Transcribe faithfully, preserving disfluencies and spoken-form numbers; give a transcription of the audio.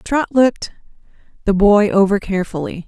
Trot looked the boy over carefully.